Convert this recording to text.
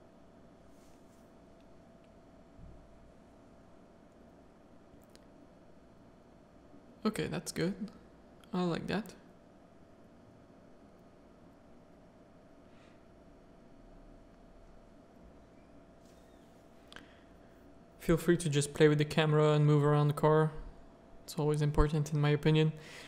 Okay, that's good. I like that. Feel free to just play with the camera and move around the car. It's always important in my opinion.